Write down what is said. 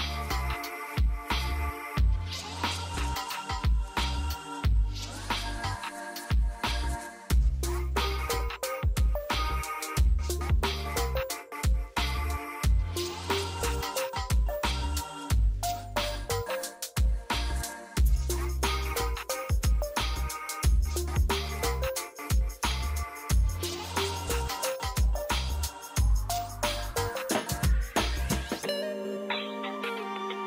(no speech)